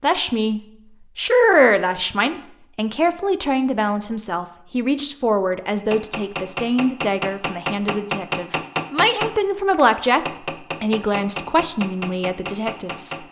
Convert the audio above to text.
Leis me. Sure, Leishmine. And carefully trying to balance himself, he reached forward as though to take the stained dagger from the hand of the detective. Might have been from a blackjack. And he glanced questioningly at the detectives.